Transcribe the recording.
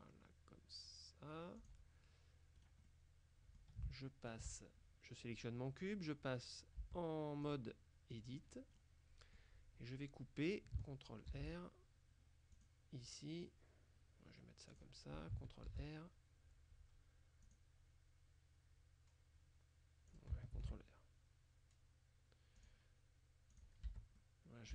Voilà, comme ça. Je sélectionne mon cube, je passe en mode Edit. Et je vais couper, CTRL R, ici. Je vais mettre ça comme ça, CTRL R. Ouais, CTRL R. Voilà, je